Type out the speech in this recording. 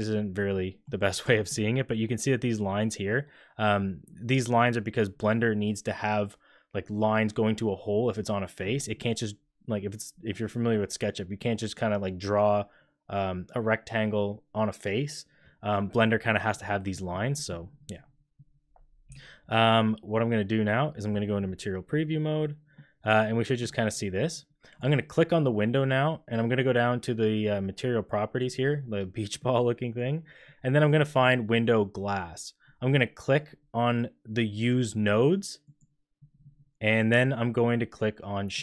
isn't really the best way of seeing it, but you can see that these lines here, these lines are because Blender needs to have like lines going to a hole if it's on a face. It can't just like, if you're familiar with SketchUp, you can't just kind of like draw a rectangle on a face. Blender kind of has to have these lines. So yeah. What I'm going to do now is I'm going to go into material preview mode, and we should just kind of see this. I'm going to click on the window now, and I'm going to go down to the material properties here, the beach ball looking thing, and then I'm going to find window glass. I'm going to click on the use nodes, and then I'm going to click on